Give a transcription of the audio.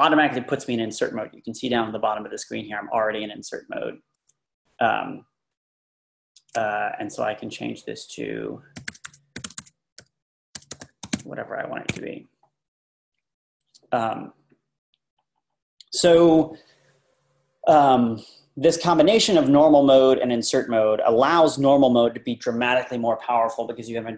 automatically puts me in insert mode. You can see down at the bottom of the screen here, I'm already in insert mode. And so I can change this to whatever I want it to be. This combination of normal mode and insert mode allows normal mode to be dramatically more powerful because you have a